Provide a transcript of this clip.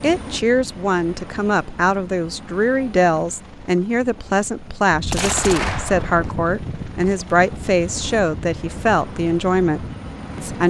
It cheers one to come up out of those dreary dells and hear the pleasant plash of the sea, said Harcourt, and his bright face showed that he felt the enjoyment.